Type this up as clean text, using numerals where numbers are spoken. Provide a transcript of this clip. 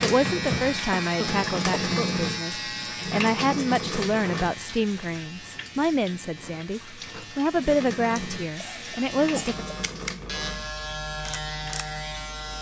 It wasn't the first time I had tackled that kind of business, and I hadn't much to learn about steam cranes. "Climb in," said Sandy. "We have a bit of a graft here, and it wasn't difficult."